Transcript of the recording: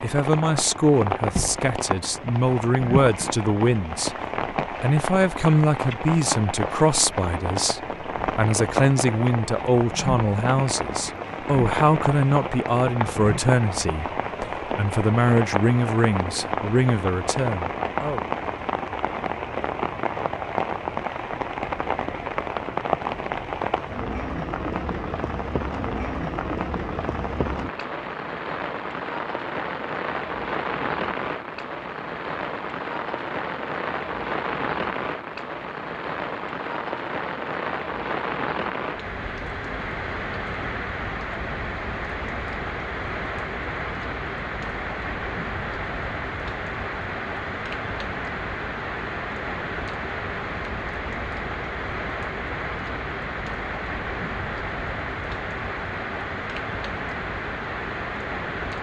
If ever my scorn hath scattered mouldering words to the winds, and if I have come like a besom to cross spiders, and as a cleansing wind to old charnel houses, oh, how could I not be ardent for eternity, and for the marriage ring of rings, ring of the return? Oh.